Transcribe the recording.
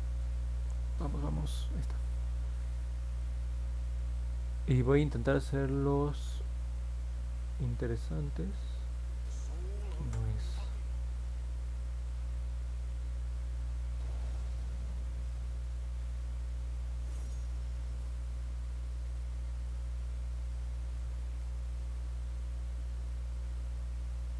Vamos, ahí está. Y voy a intentar hacerlos interesantes. No es.